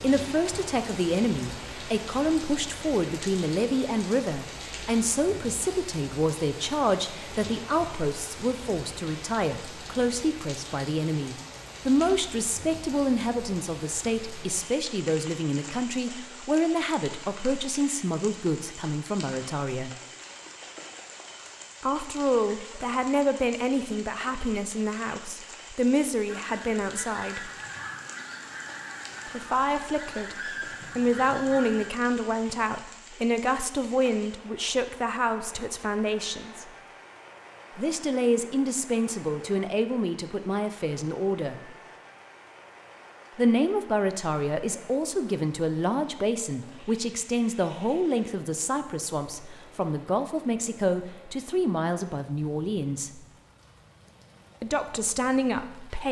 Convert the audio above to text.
In the first attack of the enemy, a column pushed forward between the levee and river, and so precipitate was their charge that the outposts were forced to retire, closely pressed by the enemy. The most respectable inhabitants of the state, especially those living in the country, were in the habit of purchasing smuggled goods coming from Barataria. After all, there had never been anything but happiness in the house. The misery had been outside. The fire flickered, and without warning the candle went out in a gust of wind which shook the house to its foundations. This delay is indispensable to enable me to put my affairs in order. The name of Barataria is also given to a large basin which extends the whole length of the cypress swamps from the Gulf of Mexico to 3 miles above New Orleans. The doctor, standing up,